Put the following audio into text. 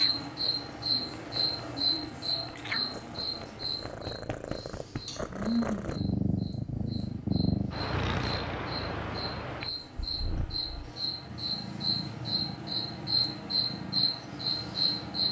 (no speech)